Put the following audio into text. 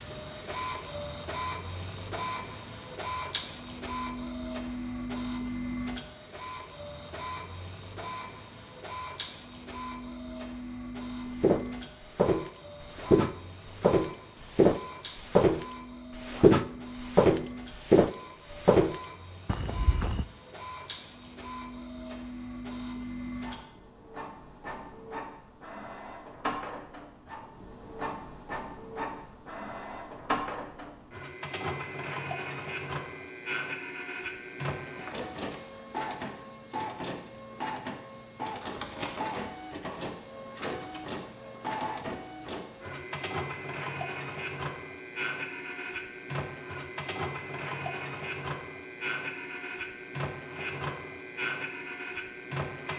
(no speech)